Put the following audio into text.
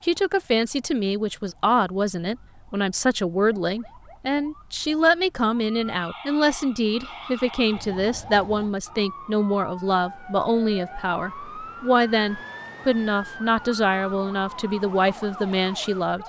She took a fancy to me, which was odd, wasn't it, when I'm such a worldling? And she let me come in and out. Unless, indeed, if it came to this, that one must think no more of love, but only of power. Why then, good enough, not desirable enough to be the wife of the man she loved,